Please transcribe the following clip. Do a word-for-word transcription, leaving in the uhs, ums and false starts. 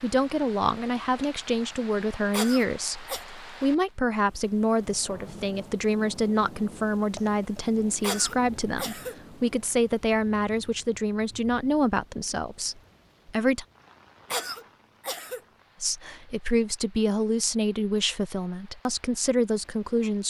We don't get along, and I haven't exchanged a word with her in years. We might perhaps ignore this sort of thing if the dreamers did not confirm or deny the tendencies ascribed to them. We could say that they are matters which the dreamers do not know about themselves. Every time it proves to be a hallucinated wish fulfillment. We must consider those conclusions